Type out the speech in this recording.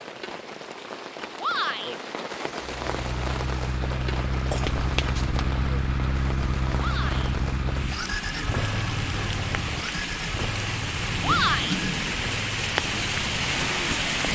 (no speech)